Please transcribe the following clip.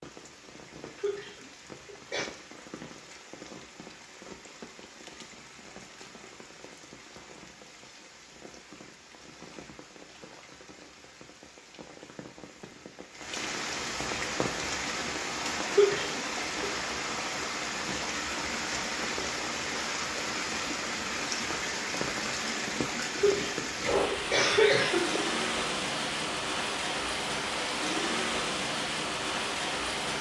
(no speech)